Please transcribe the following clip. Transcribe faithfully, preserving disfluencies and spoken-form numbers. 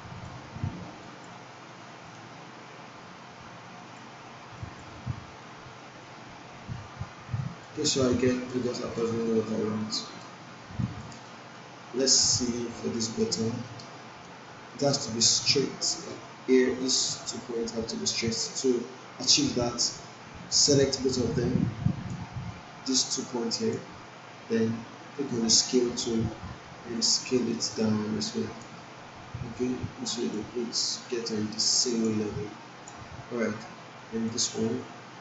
Okay, so I get because that doesn't know what I want. Let's see for this button. It has to be straight. Here is two points have to be straight. To achieve that, select both of them, these two points here, then click on the scale tool and scale it down this way. Okay, this way the boots get on the same level. Alright, and this one